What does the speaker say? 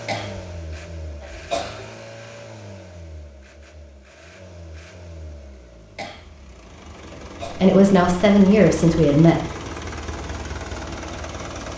And it was now 7 years since we had met.